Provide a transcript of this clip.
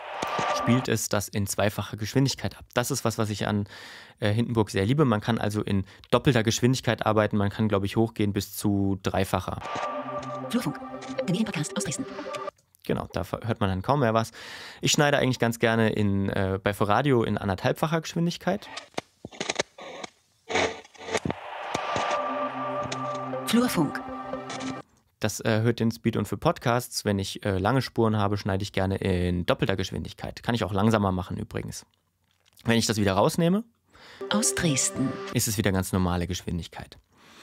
spielt es das in zweifacher Geschwindigkeit ab. Das ist was ich an Hindenburg sehr liebe. Man kann also in doppelter Geschwindigkeit arbeiten. Man kann, glaube ich, hochgehen bis zu dreifacher. Flurfunk, der Medienpodcast aus Dresden. Genau, da hört man dann kaum mehr was. Ich schneide eigentlich ganz gerne bei Vorradio in 1,5-facher Geschwindigkeit. Flurfunk. Das erhöht den Speed, und für Podcasts, wenn ich lange Spuren habe, schneide ich gerne in doppelter Geschwindigkeit. Kann ich auch langsamer machen übrigens. Wenn ich das wieder rausnehme, aus Dresden, ist es wieder ganz normale Geschwindigkeit.